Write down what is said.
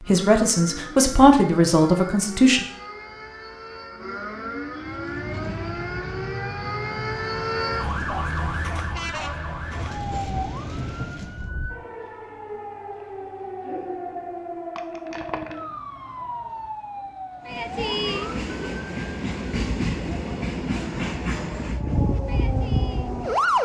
His reticence was partly the result of a constitution.